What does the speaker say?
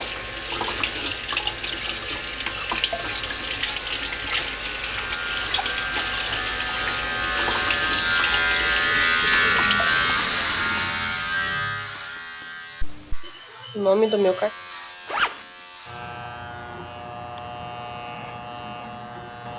O nome do meu cachorro.